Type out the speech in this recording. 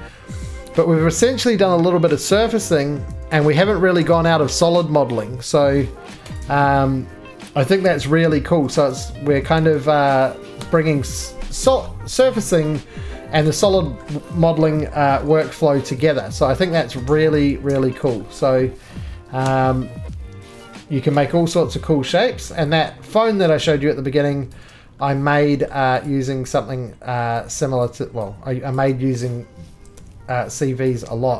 But we've essentially done a little bit of surfacing and we haven't really gone out of solid modeling. So I think that's really cool. So we're kind of bringing surfacing and the solid modeling workflow together. So I think that's really, really cool. So you can make all sorts of cool shapes. And that phone that I showed you at the beginning, I made using something similar to, well, I made using CVs a lot.